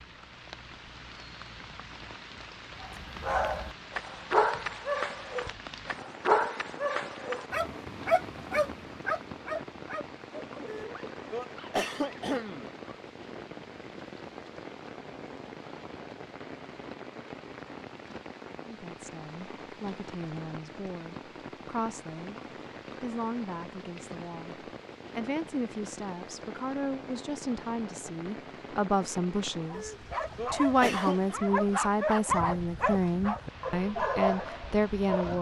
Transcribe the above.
Like a tailor on his board, cross-legged, his long back against the wall. Advancing a few steps, Ricardo was just in time to see, above some bushes, 2 white helmets moving side by side in the clearing, and there began a war.